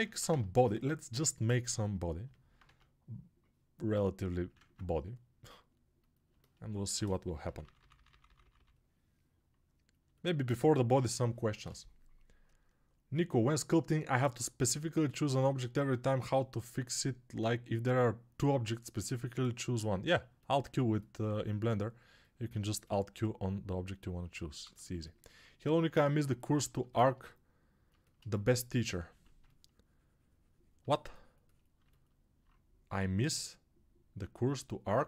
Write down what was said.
make some body. Let's just make some body. Relatively body. And we'll see what will happen. Maybe before the body, some questions. Nico, when sculpting, I have to specifically choose an object every time. How to fix it? Like if there are two objects, specifically choose one. Yeah, Alt-Q with in Blender. You can just Alt-Q on the object you want to choose. It's easy. Hello, Nico, I missed the course to Arc, the best teacher. What? I miss the course to Arc?